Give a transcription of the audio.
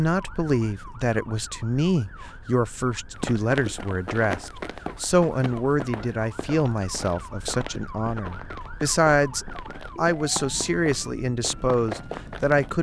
not believe that it was to me your first 2 letters were addressed. So unworthy did I feel myself of such an honor. Besides, I was so seriously indisposed that I could